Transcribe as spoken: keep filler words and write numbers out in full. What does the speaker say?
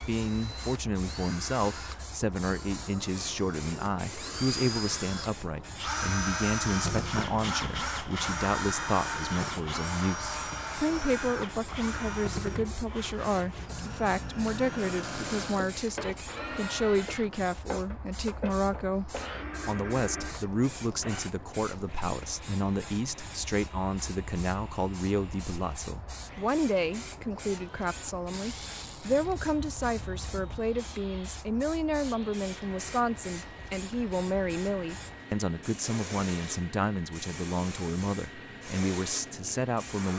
being, fortunately for himself, seven or eight inches shorter than I, he was able to stand upright, and he began to inspect my armchair, which he doubtless thought was meant for his own use. Plain paper or buckram covers of a good publisher are, in fact, more decorative because more artistic than showy tree calf or antique Morocco. On the west, the roof looks into the court of the palace, and on the east, straight on to the canal called Rio di Palazzo. One day, concluded Kraft solemnly, there will come to Cyphers for a plate of beans a millionaire lumberman from Wisconsin, and he will marry Millie. Depends on a good sum of money and some diamonds which had belonged to her mother, and we were to set out for